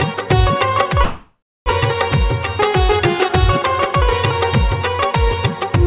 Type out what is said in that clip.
(no speech)